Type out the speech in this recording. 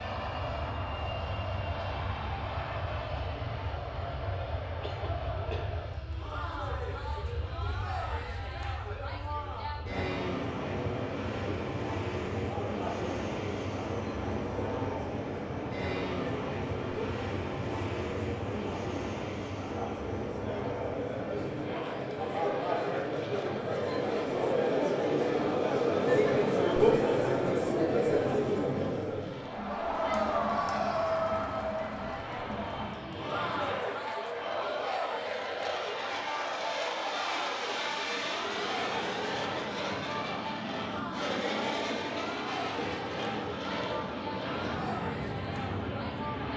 (no speech)